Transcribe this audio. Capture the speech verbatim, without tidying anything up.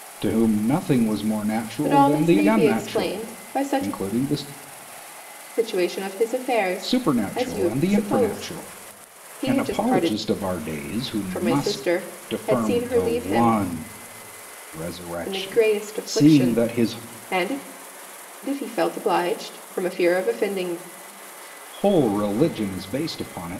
to whom nothing was more natural than the unnatural, by such including the situation of his affairs, supernatural and the infernatural. He An apologist of our days who must affirm the one resurrection, seeing that his and if he felt obliged, from a fear of offending, whole religion is based upon it,